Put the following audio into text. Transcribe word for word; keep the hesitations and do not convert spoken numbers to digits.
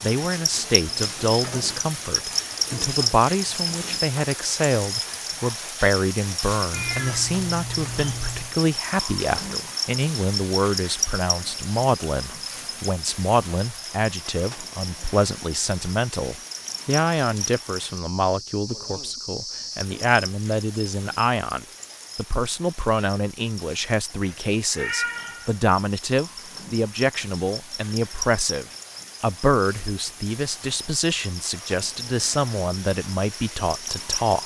They were in a state of dull discomfort until the bodies from which they had exhaled were buried and burned, and they seemed not to have been particularly happy afterward. In England, the word is pronounced maudlin, whence maudlin, adjective, unpleasantly sentimental. The ion differs from the molecule, the corpuscle, and the atom in that it is an ion. The personal pronoun in English has three cases: the dominative, the objectionable, and the oppressive. A bird whose thievish disposition suggested to someone that it might be taught to talk.